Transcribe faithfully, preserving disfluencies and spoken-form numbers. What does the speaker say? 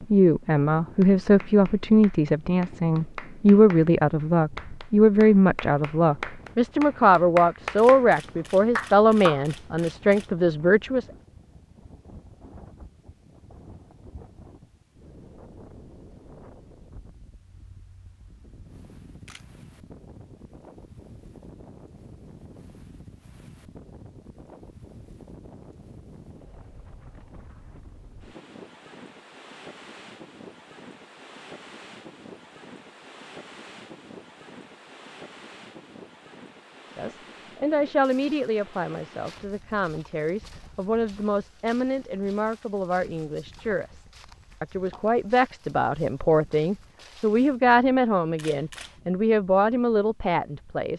You, Emma, who have so few opportunities of dancing. You were really out of luck. You were very much out of luck. Mister Micawber walked so erect before his fellow man on the strength of this virtuous and I shall immediately apply myself to the commentaries of one of the most eminent and remarkable of our English jurists. The doctor was quite vexed about him, poor thing, so we have got him at home again, and we have bought him a little patent place,